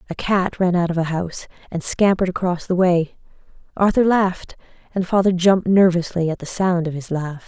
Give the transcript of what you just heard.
A cat ran out of a house and scampered across the way. Arthur laughed, and Father jumped nervously at the sound of his laugh.